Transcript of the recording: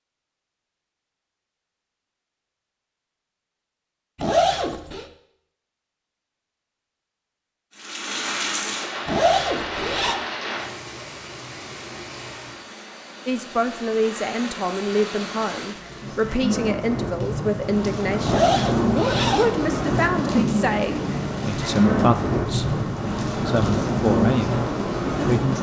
Sees both Louisa and Tom and led them home, repeating at intervals with indignation. "What would Mr. Bounderby say?" "To him at Fatherwoods. 7 at 4 a.m.